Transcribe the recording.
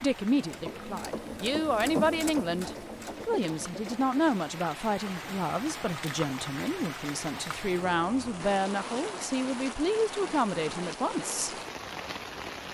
Dick immediately replied, "You or anybody in England." William said he did not know much about fighting with gloves, but if the gentleman would consent to 3 rounds with bare knuckles, he would be pleased to accommodate him at once.